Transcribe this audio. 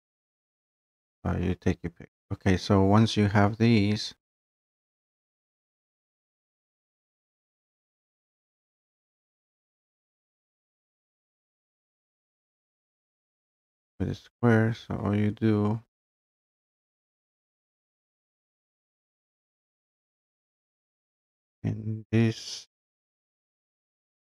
You take your pick. Okay, so once you have these, with a square, so all you do in this